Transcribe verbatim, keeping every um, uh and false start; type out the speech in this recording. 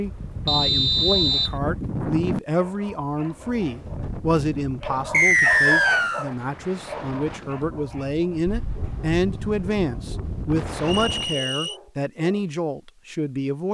By employing the cart, leave every arm free. Was it impossible to place the mattress on which Herbert was laying in it, and to advance with so much care that any jolt should be avoided?